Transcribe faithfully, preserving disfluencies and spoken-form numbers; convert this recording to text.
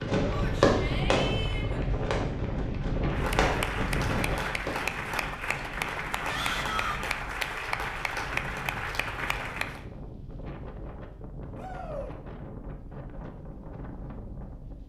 (no speech)